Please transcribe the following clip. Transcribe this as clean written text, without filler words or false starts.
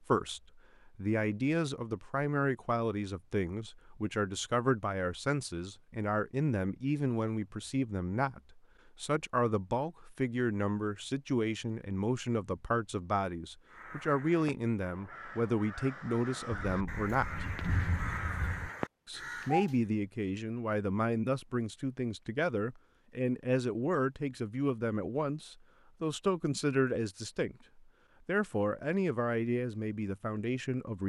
First, the ideas of the primary qualities of things, which are discovered by our senses, and are in them even when we perceive them not. Such are the bulk, figure, number, situation, and motion of the parts of bodies, which are really in them, whether we take notice of them or not. May be the occasion why the mind thus brings two things together, and as it were takes a view of them at once, though still considered as distinct. Therefore, any of our ideas may be the foundation of